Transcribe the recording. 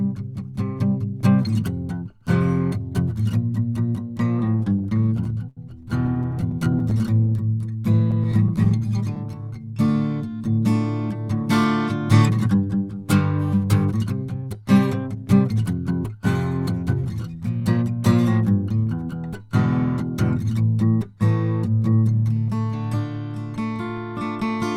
(no speech)